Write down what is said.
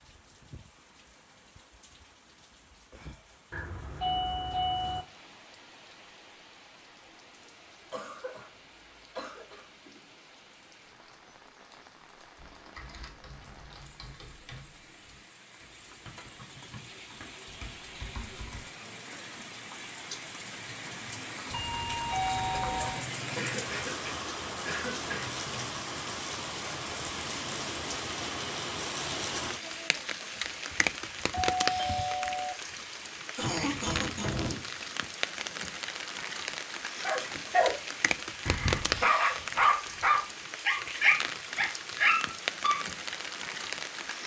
(no speech)